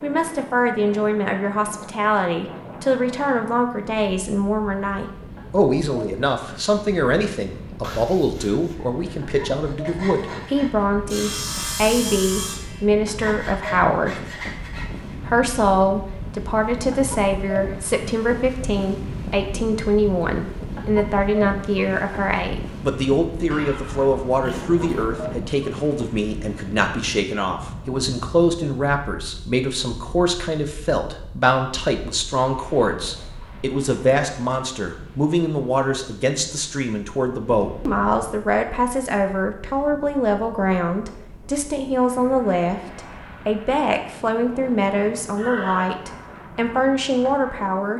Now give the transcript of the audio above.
We must defer the enjoyment of your hospitality till the return of longer days and warmer night. Oh, easily enough. Something or anything. A bubble will do, or we can pitch out into the wood. P. Bronte, A.B., Minister of Howard. Her soul departed to the Savior September 15, 1821, in the 39th year of her age. But the old theory of the flow of water through the earth had taken hold of me and could not be shaken off. It was enclosed in wrappers, made of some coarse kind of felt, bound tight with strong cords. It was a vast monster, moving in the waters against the stream and toward the boat. Miles the road passes over tolerably level ground, distant hills on the left, a beck flowing through meadows on the right, and furnishing water power